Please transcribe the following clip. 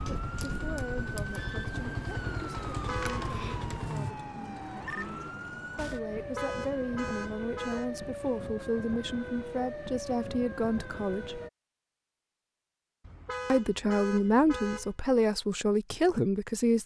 Before I answer on that question, could you just By the way, it was that very evening on which I once before fulfilled a mission from Fred just after he had gone to college. Hide the child in the mountains, or Peleus will surely kill him because he is